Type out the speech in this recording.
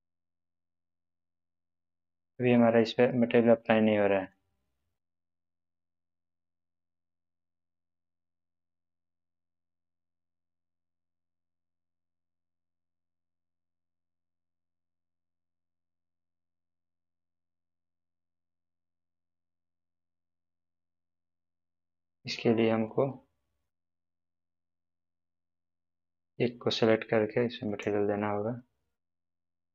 अभी हमारा इस पर मटेरियल अप्लाई नहीं हो रहा है। इसके लिए हमको एक को सेलेक्ट करके इसमें मटेरियल देना होगा।